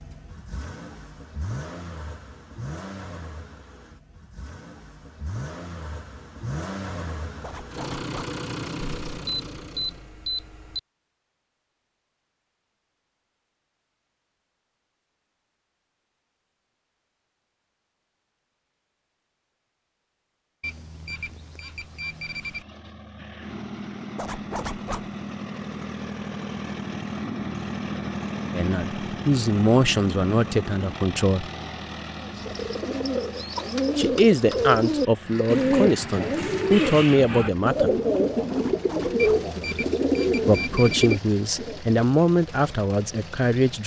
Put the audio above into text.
Bernard, his emotions were not yet under control. She is the aunt of Lord Coniston, who told me about the matter. We're approaching wheels, and a moment afterwards a carriage